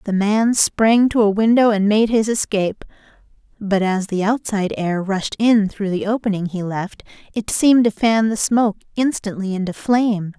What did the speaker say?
The man sprang to a window and made his escape. But as the outside air rushed in through the opening he left, it seemed to fan the smoke instantly into flame.